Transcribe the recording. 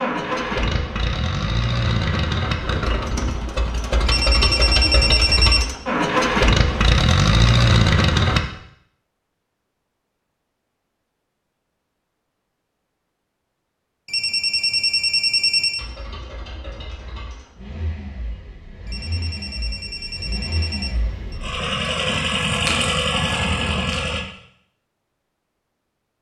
(no speech)